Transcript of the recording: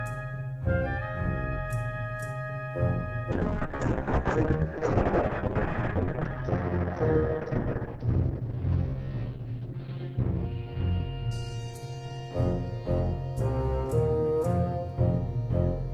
(no speech)